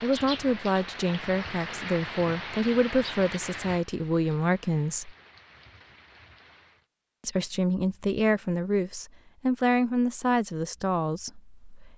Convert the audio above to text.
It was not to oblige Jane Fairfax, therefore, that he would prefer the society of William Larkins. Are streaming into the air from the roofs, and flaring from the sides of the stalls.